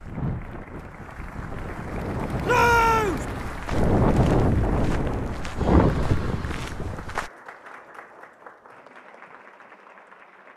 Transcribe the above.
(no speech)